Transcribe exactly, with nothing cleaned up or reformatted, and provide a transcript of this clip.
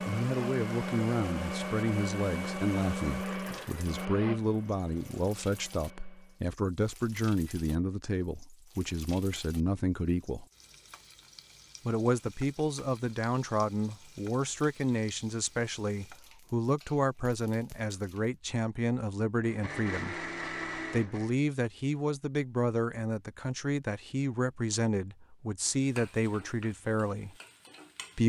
And he had a way of looking around and spreading his legs and laughing, with his brave little body well fetched up, after a desperate journey to the end of the table, which his mother said nothing could equal. But it was the peoples of the downtrodden, war-stricken nations especially, who looked to our president as the great champion of liberty and freedom. They believed that he was the big brother and that the country that he represented would see that they were treated fairly.